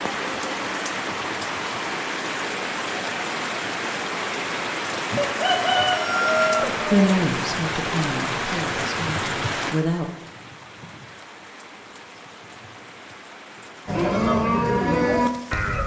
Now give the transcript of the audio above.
Their lives have become helpless without.